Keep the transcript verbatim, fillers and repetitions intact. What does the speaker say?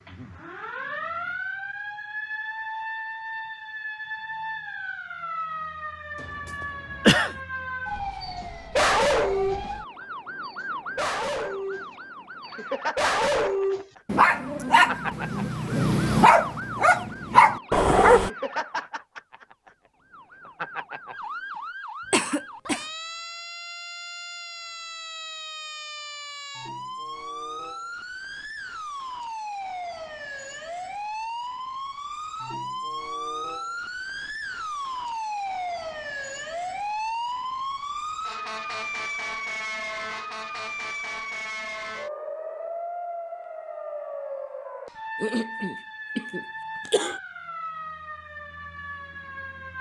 (no speech)